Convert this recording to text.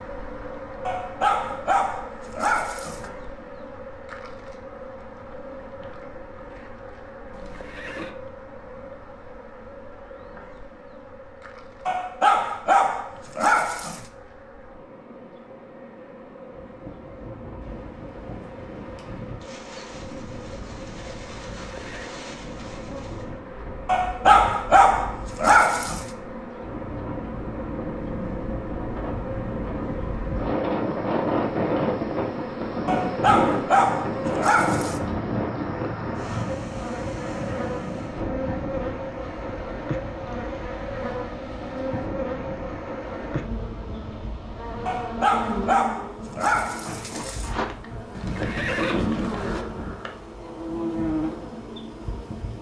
(no speech)